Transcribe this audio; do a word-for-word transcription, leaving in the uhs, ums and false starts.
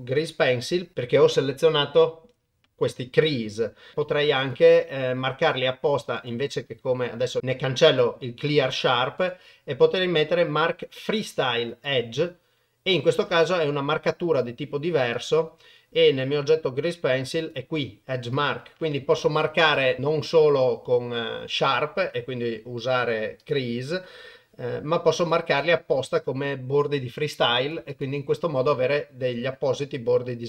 Grease Pencil perché ho selezionato questi crease. Potrei anche eh, marcarli apposta invece che come adesso ne cancello il Clear Sharp e potrei mettere Mark Freestyle Edge, e in questo caso è una marcatura di tipo diverso e nel mio oggetto Grease Pencil è qui Edge Mark, quindi posso marcare non solo con uh, Sharp e quindi usare crease, eh, ma posso marcarli apposta come bordi di freestyle e quindi in questo modo avere degli appositi bordi di